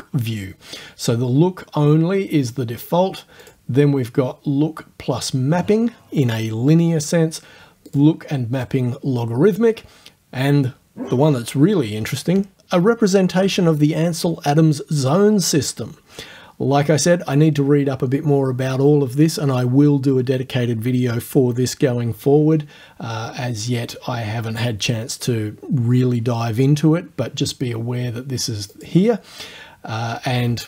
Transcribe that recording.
look view. So the look only is the default. Then we've got look plus mapping in a linear sense, look and mapping logarithmic, and the one that's really interesting, a representation of the Ansel-Adams zone system. Like I said, I need to read up a bit more about all of this, and I will do a dedicated video for this going forward. As yet, I haven't had a chance to really dive into it, but just be aware that this is here. And